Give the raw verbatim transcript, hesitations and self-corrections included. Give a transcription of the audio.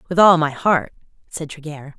"With all my heart," said Tregear.